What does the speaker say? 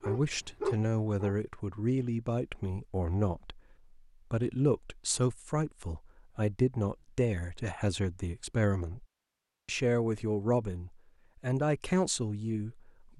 I wished to know whether it would really bite me or not, but it looked so frightful I did not dare to hazard the experiment. Share with your robin, and I counsel you,